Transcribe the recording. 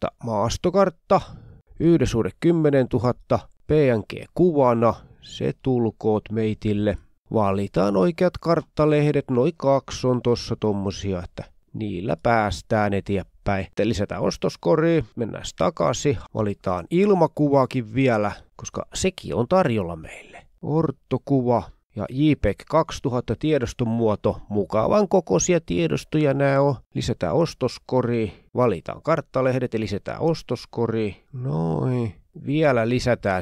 maastokartta 1/10 000 PNG-kuvana. Se tulkoot meitille. Valitaan oikeat karttalehdet. Noi 2 on tossa tommosia, että niillä päästään eteenpäin. Lisätään ostoskoriin. Mennään takaisin. Valitaan ilmakuvakin vielä, koska sekin on tarjolla meille. Ortokuva ja JPEG 2000 tiedoston muoto. Mukavan kokoisia tiedostoja nämä on. Lisätään ostoskoriin. Valitaan karttalehdet ja lisätään ostoskoriin. Noin. Vielä lisätään